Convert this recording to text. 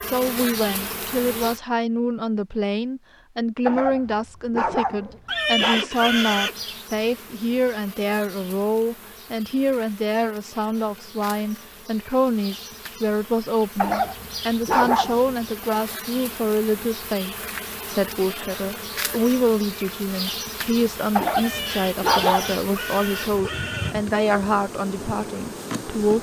So we went, till it was high noon on the plain, and glimmering dusk in the thicket, and we saw naught, save here and there a roe, and here and there a sound of swine, and conies where it was open, and the sun shone and the grass grew for a little space, said Wolfsbottom. We will lead you to him. He is on the east side of the water with all his host, and they are hard on departing. To